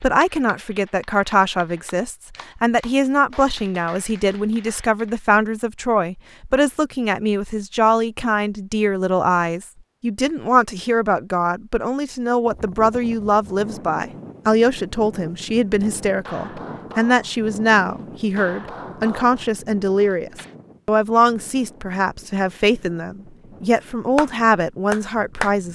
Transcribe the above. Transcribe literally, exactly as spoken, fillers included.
But I cannot forget that Kartashov exists, and that he is not blushing now as he did when he discovered the founders of Troy, but is looking at me with his jolly, kind, dear little eyes. You didn't want to hear about God, but only to know what the brother you love lives by. Alyosha told him she had been hysterical, and that she was now, he heard, unconscious and delirious. Though I've long ceased, perhaps, to have faith in them, yet from old habit one's heart prizes